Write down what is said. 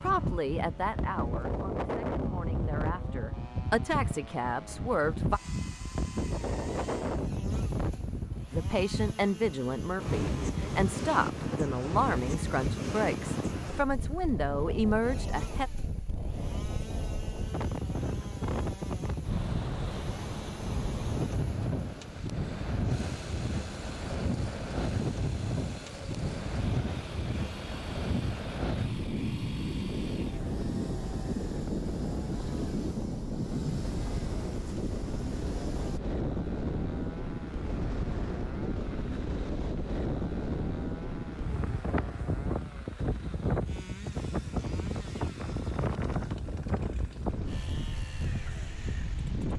Promptly at that hour, on the second morning thereafter, a taxicab swerved. The patient and vigilant Murphy, and stopped with an alarming scrunch of brakes. From its window emerged a